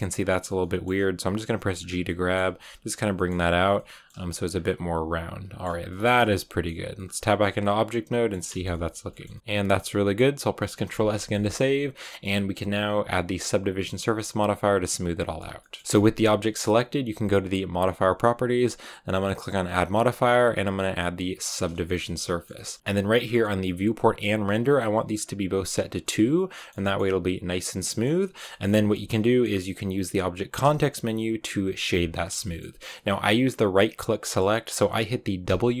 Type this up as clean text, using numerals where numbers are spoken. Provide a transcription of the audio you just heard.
You can see that's a little bit weird, so I'm just going to press G to grab, just kind of bring that out so it's a bit more round. All right, that is pretty good. Let's tab back into object mode and see how that's looking. And that's really good, so I'll press Ctrl S again to save, and we can now add the subdivision surface modifier to smooth it all out. So with the object selected, you can go to the modifier properties, and I'm going to click on add modifier, and I'm going to add the subdivision surface. And then right here on the viewport and render, I want these to be both set to 2, and that way it'll be nice and smooth. And then what you can do is you can use the object context menu to shade that smooth. Now I use the right click select, so I hit the W